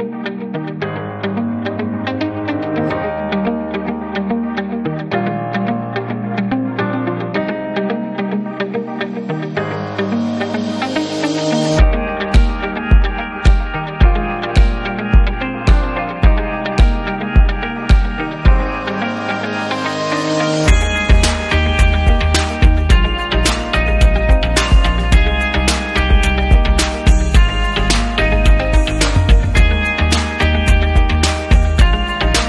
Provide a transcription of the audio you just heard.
(no speech)